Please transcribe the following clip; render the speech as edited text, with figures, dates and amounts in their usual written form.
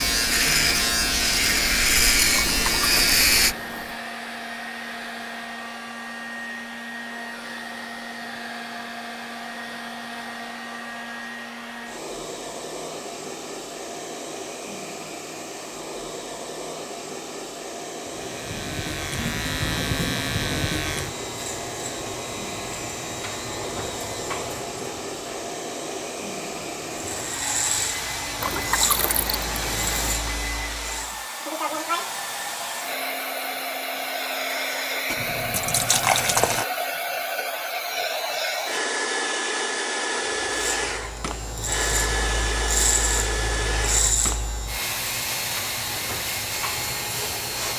(no speech)